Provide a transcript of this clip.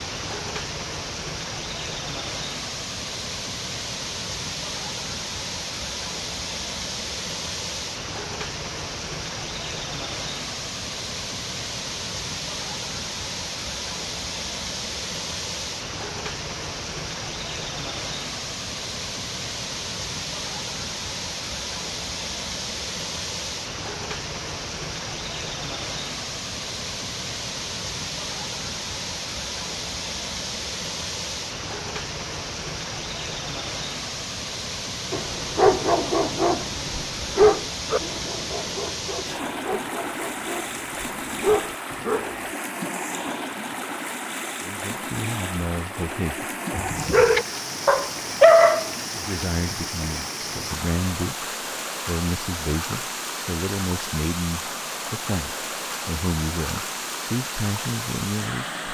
Desired to become the Grand Duke or Mrs. Basil, the little most maiden, the friend for whom you will. These passions will merely